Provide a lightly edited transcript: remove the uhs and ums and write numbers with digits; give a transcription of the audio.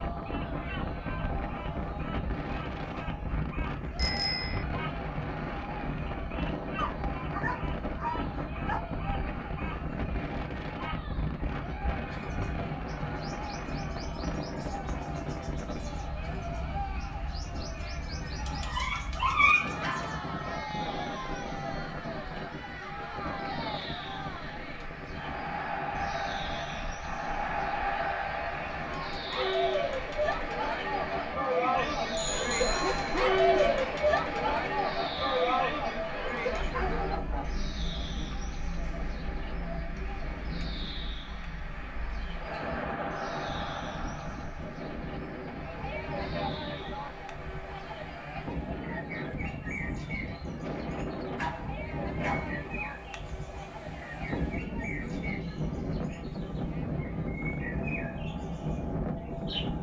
(no speech)